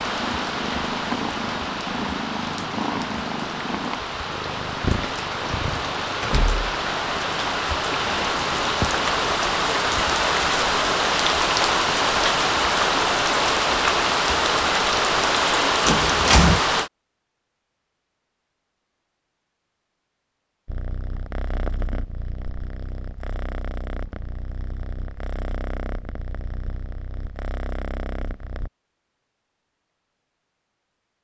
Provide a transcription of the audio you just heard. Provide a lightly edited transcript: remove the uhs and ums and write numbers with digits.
(no speech)